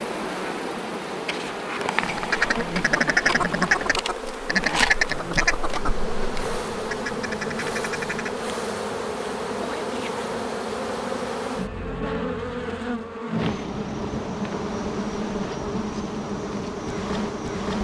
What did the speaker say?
(no speech)